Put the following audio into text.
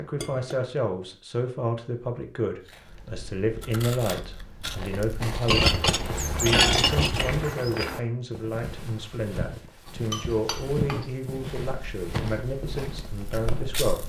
sacrifice ourselves so far to the public good as to live in the light and in open poetry, we consent to undergo the pains of light and splendour, to endure all the evils of luxury, magnificence, and boundless wealth,